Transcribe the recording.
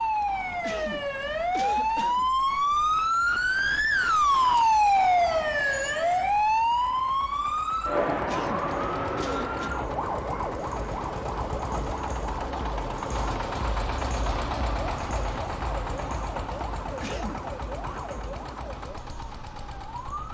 (no speech)